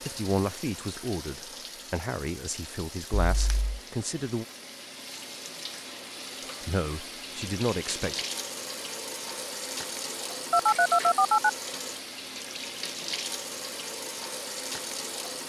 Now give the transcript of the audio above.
51 Lafite was ordered, and Harry, as he filled his glass, considered the... No, she did not expect...